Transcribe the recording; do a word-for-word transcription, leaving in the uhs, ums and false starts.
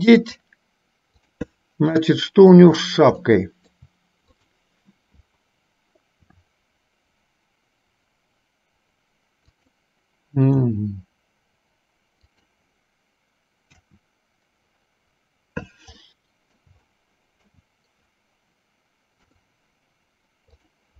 Есть. Значит, что у него с шапкой? Угу.